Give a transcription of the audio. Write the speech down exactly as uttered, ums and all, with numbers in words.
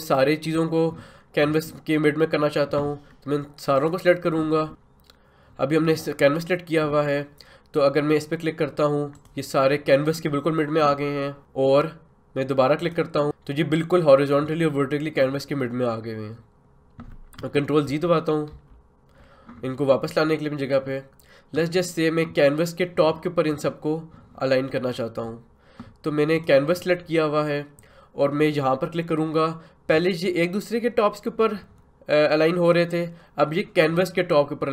सारी चीज़ों को कैनवस के इमेज में करना चाहता हूँ तो मैं सारों को सिलेक्ट करूँगा। अभी हमने कैनवस सिलेक्ट किया हुआ है, तो अगर मैं इस पर क्लिक करता हूँ ये सारे कैनवस के बिल्कुल मिड में आ गए हैं, और मैं दोबारा क्लिक करता हूँ तो ये बिल्कुल हॉरिजॉन्टली और वर्टिकली कैनवस के मिड में आ गए हैं। कंट्रोल जी दबाता हूँ इनको वापस लाने के लिए अपनी जगह पे। लेट्स जस्ट से मैं कैनवस के टॉप के ऊपर इन सबको अलाइन करना चाहता हूँ, तो मैंने कैनवस सेलेक्ट किया हुआ है और मैं यहाँ पर क्लिक करूँगा। पहले ये एक दूसरे के टॉप्स के ऊपर अलाइन हो रहे थे, अब ये कैनवस के टॉप के ऊपर